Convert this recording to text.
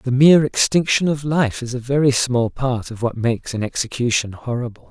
The mere extinction of life is a very small part of what makes an execution horrible.